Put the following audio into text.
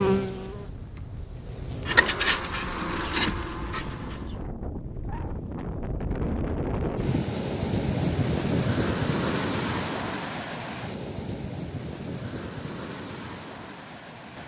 (no speech)